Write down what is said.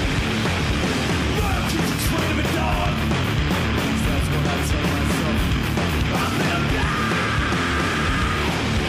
(no speech)